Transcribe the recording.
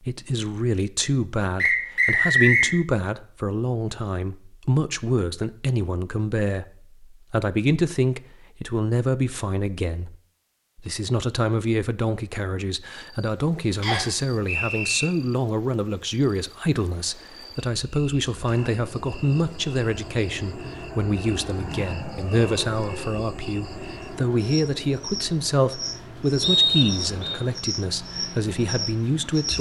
It is really too bad, and has been too bad for a long time, much worse than anyone can bear. And I begin to think it will never be fine again. This is not a time of year for donkey carriages, and our donkeys are necessarily having so long a run of luxurious idleness that I suppose we shall find they have forgotten much of their education when we use them again in nervous hour for our pew, though we hear that he acquits himself with as much ease and collectedness as if he had been used to it